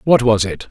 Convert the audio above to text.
What was it?